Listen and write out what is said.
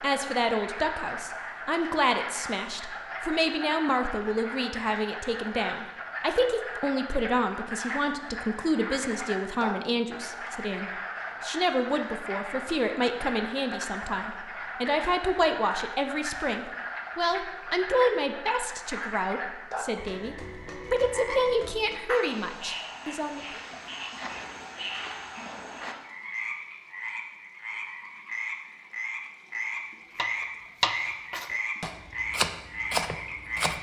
As for that old duck house, I'm glad it's smashed, for maybe now Martha will agree to having it taken down. I think he only put it on because he wanted to conclude a business deal with Harmon Andrews, said Anne. She never would before, for fear it might come in handy sometime, and I've had to whitewash it every spring. Well, I'm doing my best to grout, said Davy, but it's a mill you can't hurry much. He's on the...